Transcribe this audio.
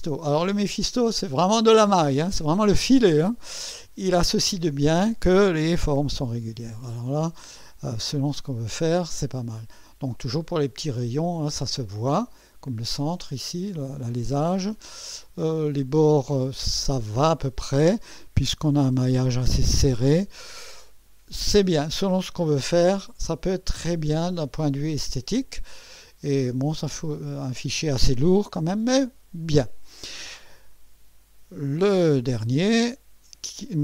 Alors le Méphisto, c'est vraiment de la maille, hein, c'est vraiment le filet. Hein. Il a ceci de bien que les formes sont régulières. Alors là, selon ce qu'on veut faire, c'est pas mal. Donc toujours pour les petits rayons, hein, ça se voit, comme le centre ici, l'alésage. Les bords, ça va à peu près, puisqu'on a un maillage assez serré. C'est bien, selon ce qu'on veut faire, ça peut être très bien d'un point de vue esthétique. Et bon, ça fait un fichier assez lourd quand même, mais bien. Le dernier,